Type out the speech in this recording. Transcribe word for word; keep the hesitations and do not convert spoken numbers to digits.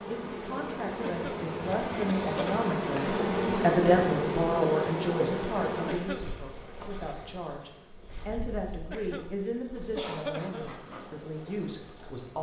If the contract rate is less than the economic rate, evidently the borrower enjoys a part of the use of both without charge, and to that degree is in the position of making the use was